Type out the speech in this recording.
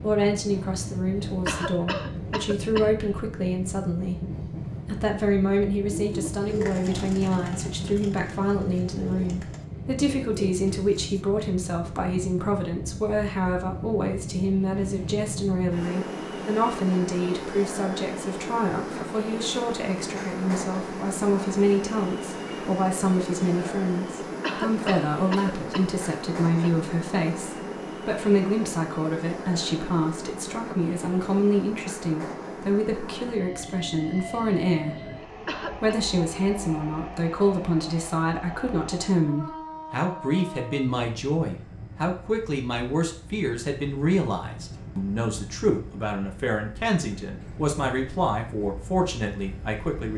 Lord Antony crossed the room towards the door, which he threw open quickly and suddenly. At that very moment he received a stunning blow between the eyes, which threw him back violently into the room. The difficulties into which he brought himself by his improvidence were, however, always to him matters of jest and raillery, and often, indeed, proved subjects of triumph, for he was sure to extricate himself by some of his many talents, or by some of his many friends. Some feather or lappet intercepted my view of her face, but from the glimpse I caught of it as she passed, it struck me as uncommonly interesting, though with a peculiar expression and foreign air. Whether she was handsome or not, though called upon to decide, I could not determine. How brief had been my joy! How quickly my worst fears had been realized! Who knows the truth about an affair in Kensington, was my reply, for fortunately I quickly